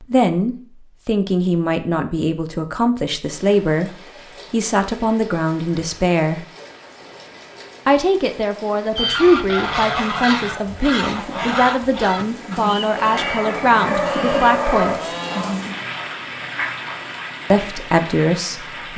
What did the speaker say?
Then, thinking he might not be able to accomplish this labor, he sat upon the ground in despair. I take it, therefore, that the true breed, by consensus of opinion, is that of the dun, fawn, or ash-colored ground, with black points. Left Abderus